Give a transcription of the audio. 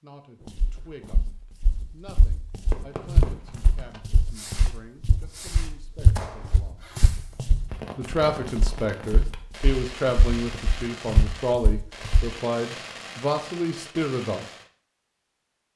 not a twig on it. Nothing. I planted some cabbages in the spring, just for the inspector came along. The traffic inspector, he was traveling with the chief on the trolley, replied, "Vasily Spiridov."